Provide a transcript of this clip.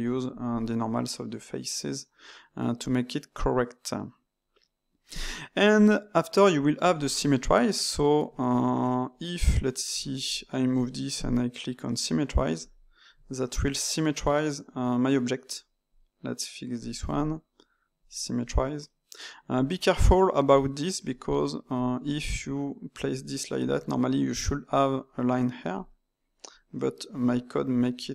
use the normals of the faces to make it correct. And after you will have the symmetrize. So if, let's see, I move this and I click on symmetrize, that will symmetrize my object. Let's fix this one, symmetrize. Be careful about this, because if you place this like that, normally you should have a line here, but my code make